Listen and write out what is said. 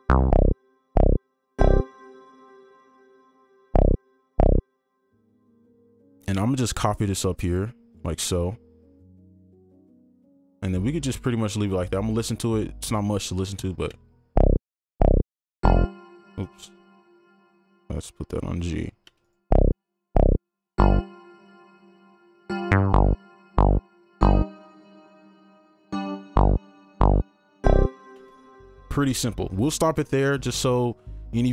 And I'm gonna just copy this up here like so. And then we could just pretty much leave it like that. I'm gonna listen to it. It's not much to listen to, but oops. Let's put that on G. Pretty simple. We'll stop it there just so